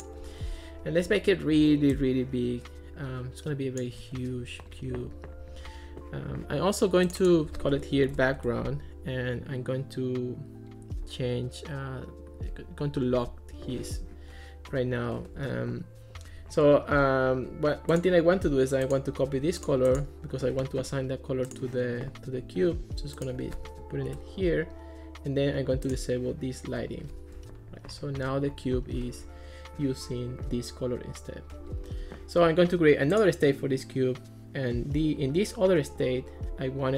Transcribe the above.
And let's make it really, really big. It's going to be a very huge cube. I'm also going to call it here background, and I'm going to change, going to lock his right now. But one thing I want to do is I want to copy this color because I want to assign that color to the cube. So it's going to be putting it here, and then I'm going to disable this lighting. Right, so now the cube is using this color instead. So I'm going to create another state for this cube, and in this other state I wanted